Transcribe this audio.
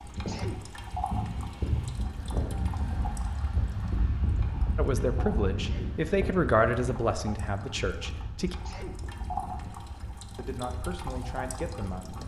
It was their privilege, if they could regard it as a blessing to have the church, to keep. They did not personally try to get their money.